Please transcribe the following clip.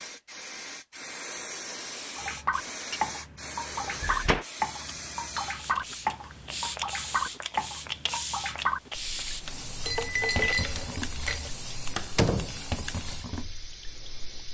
(no speech)